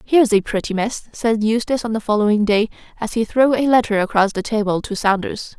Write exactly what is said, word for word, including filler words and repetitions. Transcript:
"Here's a pretty mess," said Eustace on the following day, as he threw a letter across the table to Saunders.